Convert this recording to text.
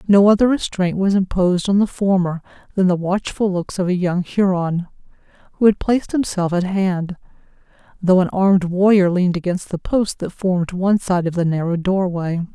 No other restraint was imposed on the former than the watchful looks of a young Huron, who had placed himself at hand, though an armed warrior leaned against the post that formed one side of the narrow doorway.